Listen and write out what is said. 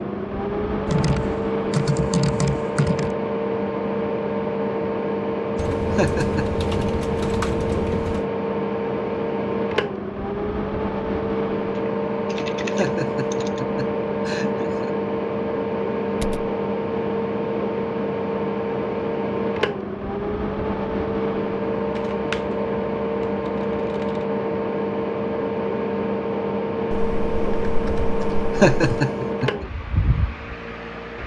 (no speech)